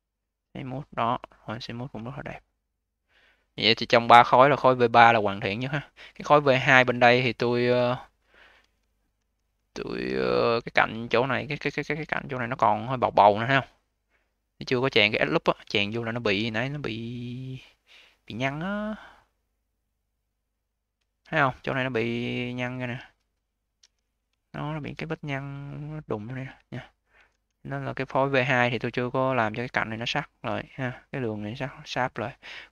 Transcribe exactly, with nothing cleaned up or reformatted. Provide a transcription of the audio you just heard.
Cái mốt đó, rồi xê mốt cũng rất là đẹp. Vậy thì trong ba khối là khối vê ba là hoàn thiện nhất ha. Cái khối vê hai bên đây thì tôi tôi cái cạnh chỗ này, cái cái cái cái, cái cạnh chỗ này nó còn hơi bầu bầu nữa thấy không? Nó chưa có chèn cái S-loop á, chèn vô là nó bị nãy nó bị bị nhăn á. Thấy không? Chỗ này nó bị nhăn ra nè. Nó nó bị cái vết nhăn nó đùng chỗ này nha. Nên là cái phối vê hai thì tôi chưa có làm cho cái cạnh này nó sắc lại ha, cái đường này sắc sáp lại.